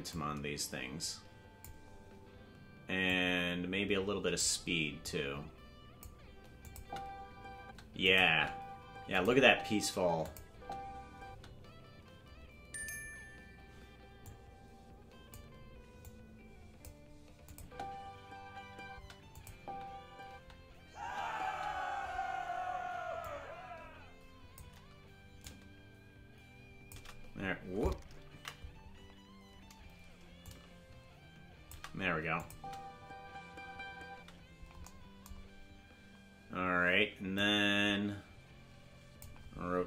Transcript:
on these things. And maybe a little bit of speed, too. Yeah. Yeah, look at that peaceful. There, whoop. There we go. Alright, and then